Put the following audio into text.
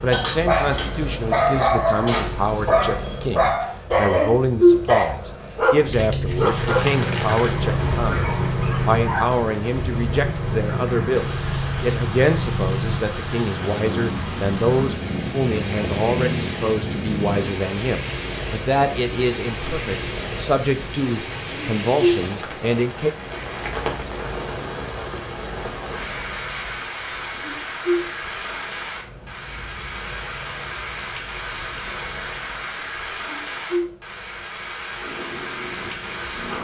Like the same constitution which gives the commons the power to check the king by withholding the supplies, gives afterwards the king the power to check the commons by empowering him to reject their other bills. It again supposes that the king is wiser than those whom it has already supposed to be wiser than him, but that it is imperfect, subject to convulsions, and incapable